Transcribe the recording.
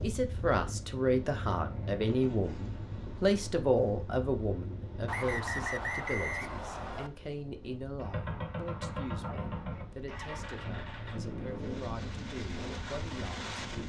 Is it for us to read the heart of any woman, least of all of a woman of her susceptibilities and keen inner life? Will excuse me that a testator has a perfect right to do what he likes with